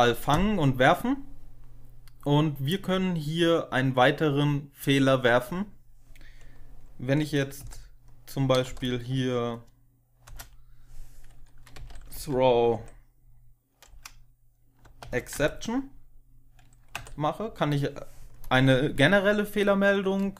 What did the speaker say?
Ball fangen und werfen. Und wir können hier einen weiteren Fehler werfen. Wenn ich jetzt zum Beispiel hier Throw Exception mache, kann ich eine generelle Fehlermeldung